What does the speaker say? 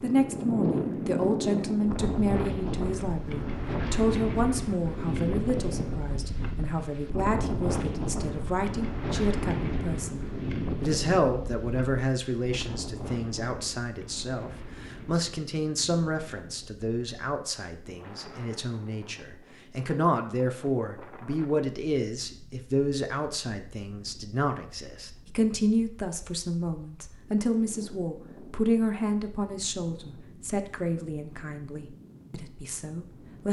The next morning, the old gentleman took Marian into his library, told her once more how very little surprised, and how very glad he was that instead of writing, she had come in person. It is held that whatever has relations to things outside itself must contain some reference to those outside things in its own nature, and could not, therefore, be what it is if those outside things did not exist. He continued thus for some moments, until Mrs. Wall, putting her hand upon his shoulder, said gravely and kindly, "Let it be so.